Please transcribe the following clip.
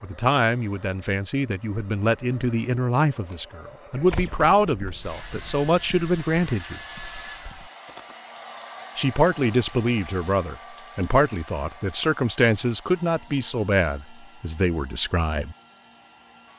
For the time you would then fancy that you had been let into the inner life of this girl, and would be proud of yourself that so much should have been granted you. She partly disbelieved her brother, and partly thought that circumstances could not be so bad as they were described.